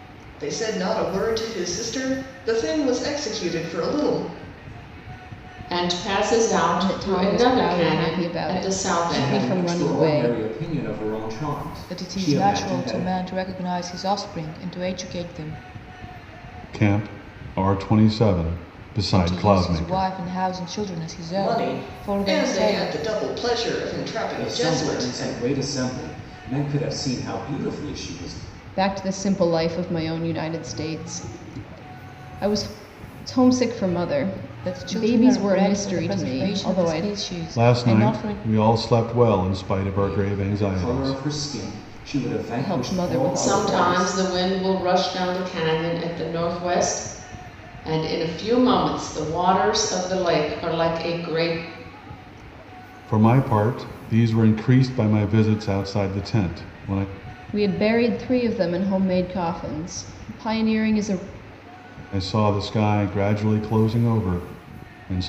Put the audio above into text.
They said not a word to his sister. The thing was executed for a little. And passes out through another cannon at the south end. From running away. Opinion of her own charms. That it is natural to man to recognize his offspring and to educate them. Camp R27, beside Cloudmaker. His wife and house and children as his own. Money, and they had the double pleasure of entrapping a Jesuit. And great assembly, men could have seen how beautifully she was. Back to the simple life of my own United States. I was homesick for Mother. Babies were a mystery to me, although Last night, we all slept well in spite of our grave anxieties. I helped Mother with Sometimes the wind will rush down the canyon at the northwest, and in a few moments the waters of the lake are like a great... For my part, these were increased by my visits outside the tent. We had buried 3 of them in homemade coffins. Pioneering is a... I saw the sky gradually closing over, and